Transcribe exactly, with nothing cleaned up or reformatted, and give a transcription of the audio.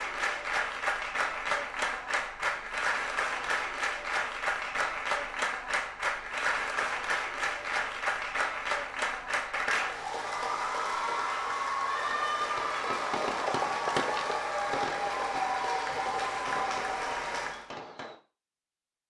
(no speech)